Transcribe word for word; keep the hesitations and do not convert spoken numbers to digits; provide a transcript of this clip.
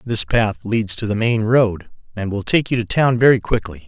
This path leads to the main road and will take you to town very quickly.